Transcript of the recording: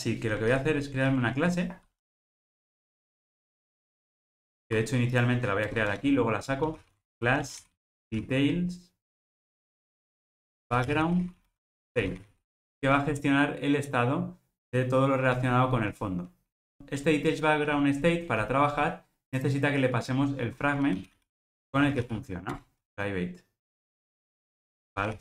Así que lo que voy a hacer es crearme una clase. Que de hecho inicialmente la voy a crear aquí, luego la saco. Class details background save, que va a gestionar el estado de todo lo relacionado con el fondo. Este details background state, para trabajar, necesita que le pasemos el fragment con el que funciona. Private valve